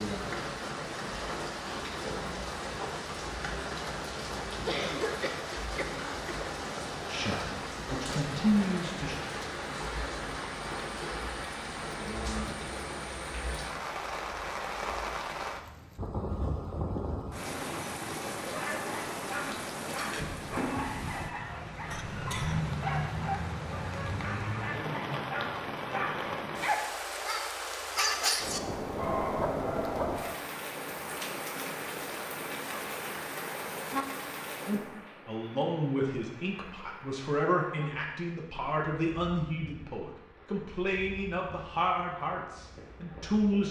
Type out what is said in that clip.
Along with his inkpot was forever enacting the part of the unheeded poet, complaining of the hard hearts and tuneless